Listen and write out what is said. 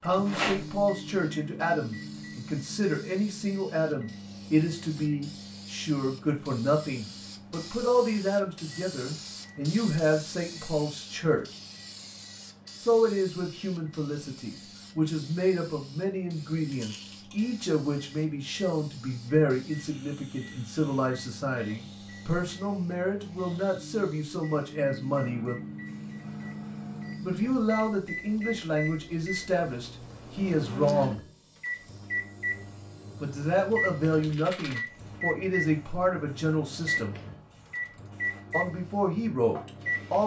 Come, St. Paul's Church, into Adam, and consider any single atom. It is, to be sure, good for nothing. But put all these atoms together, and you have St. Paul's Church. So it is with human felicity, which is made up of many ingredients, each of which may be shown to be very insignificant in civilized society. Personal merit will not serve you so much as money will. But if you allow that the English language is established, he is wrong. But that will avail you nothing, for it is a part of a general system. Long before he wrote, all